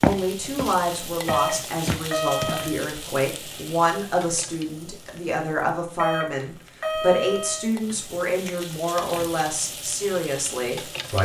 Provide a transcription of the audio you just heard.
Only 2 lives were lost as a result of the earthquake, one of a student, the other of a fireman, but 8 students were injured more or less seriously.